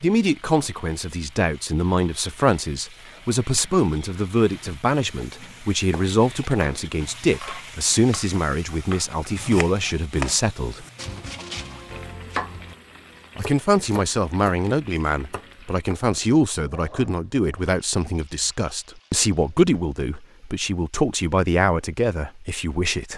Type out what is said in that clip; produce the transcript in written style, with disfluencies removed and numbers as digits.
The immediate consequence of these doubts in the mind of Sir Francis was a postponement of the verdict of banishment which he had resolved to pronounce against Dick as soon as his marriage with Miss Altifiorla should have been settled. I can fancy myself marrying an ugly man, but I can fancy also that I could not do it without something of disgust. See what good it will do, but she will talk to you by the hour together, if you wish it.